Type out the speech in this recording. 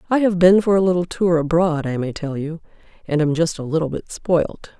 I have been for a little tour abroad, I may tell you, and am just a little bit spoilt.